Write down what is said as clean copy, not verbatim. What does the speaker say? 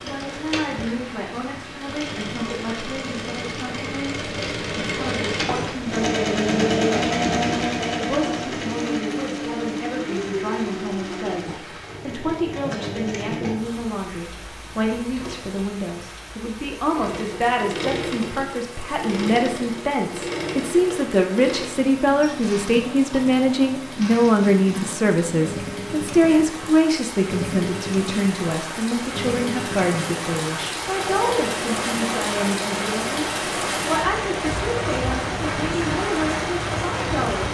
Whiting weeds for the windows. It would be almost as bad as Jefferson Parker's patent medicine fence. It seems that the rich city feller whose estate he's been managing no longer needs his services, and Sterry has graciously consented to return to us and let the children have gardens if they wish. My daughter continues by any chance. Why, I think the Tuesday wants to take $80 to $5.